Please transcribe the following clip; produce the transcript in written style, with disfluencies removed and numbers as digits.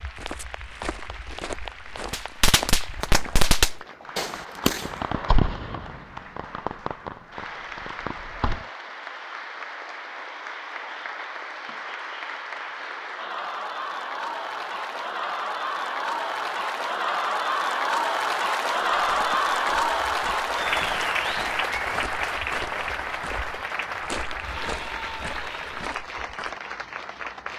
(no speech)